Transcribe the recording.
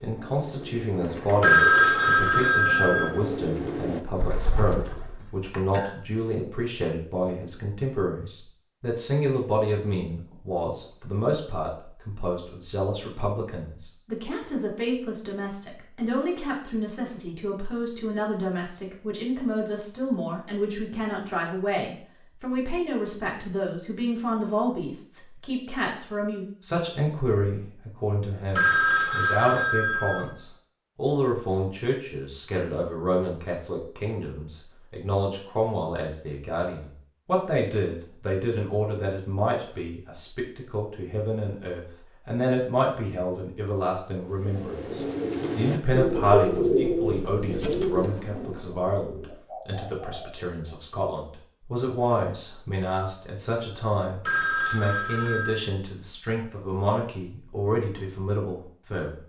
In constituting this body, to completely show a wisdom and a public spirit which were not duly appreciated by his contemporaries. That singular body of men was, for the most part, composed of zealous republicans. The cat is a faithless domestic, and only kept through necessity to oppose to another domestic which incommodes us still more, and which we cannot drive away. For we pay no respect to those who, being fond of all beasts, keep cats for amuse. Such inquiry, according to him, was out of their province. All the Reformed churches scattered over Roman Catholic kingdoms acknowledged Cromwell as their guardian. What they did in order that it might be a spectacle to heaven and earth, and that it might be held in everlasting remembrance. The Independent Party was equally odious to the Roman Catholics of Ireland and to the Presbyterians of Scotland. Was it wise, men asked, at such a time, to make any addition to the strength of a monarchy already too formidable? Firm.